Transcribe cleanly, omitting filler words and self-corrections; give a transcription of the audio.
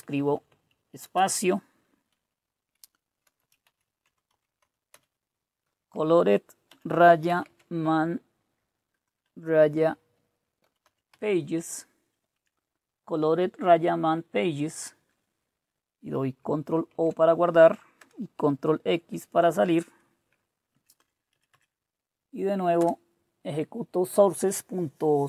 escribo espacio, colored, raya, man, raya, pages, colored, raya, man, pages, y doy control O para guardar y control X para salir, y de nuevo ejecuto sources.csv